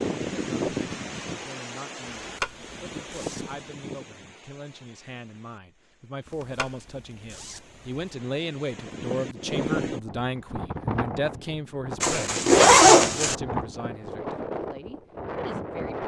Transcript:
I've been over him, clenching his hand in mine, with my forehead almost touching his. He went and lay in wait at the door of the chamber of the dying queen, and when death came for his prey, he forced him to resign his victim. Lady, it is very